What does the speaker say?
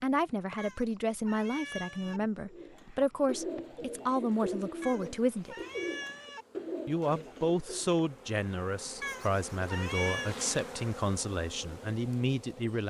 And I've never had a pretty dress in my life that I can remember. But of course, it's all the more to look forward to, isn't it? You are both so generous, cries Madame Dor, accepting consolation and immediately relaxing.